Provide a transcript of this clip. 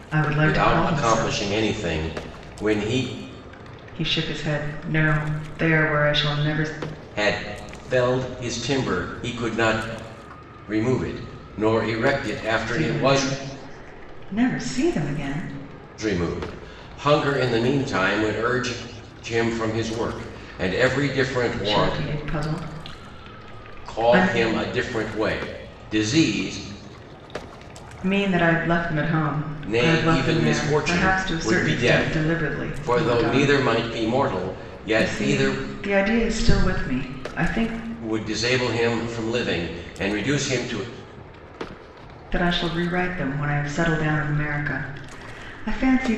I would like without accomplishing anything. When he shook his head. No, there where I shall never... had felled his timber, he could not remove it, nor erect it after it was... Never see them again. ...removed. Hunger in the meantime would urge him from his work, and every different want called him a different way. Disease... mean that I've left him at home. Nay, even misfortune would be death. Deliberately. For though neither might be mortal, yet either... The idea is still with me. I think... would disable him from living, and reduce him to... that I shall rewrite them when I have settled down in America. I fancy